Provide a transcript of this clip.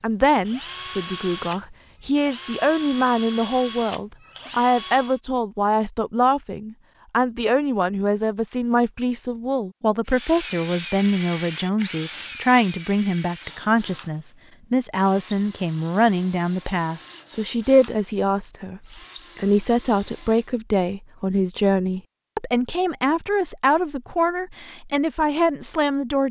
"And then," said the Gruagach, "he is the only man in the whole world I have ever told why I stopped laughing, and the only one who has ever seen my fleece of wool." While the Professor was bending over Jonesy, trying to bring him back to consciousness, Miss Allison came running down the path. So she did as he asked her, and he set out at break of day on his journey. "And came after us out of the corner, and if I hadn't slammed the door